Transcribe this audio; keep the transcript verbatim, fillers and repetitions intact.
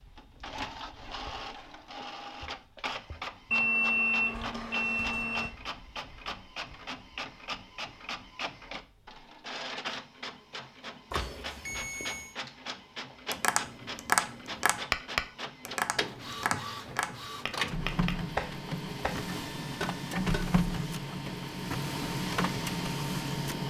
(no speech)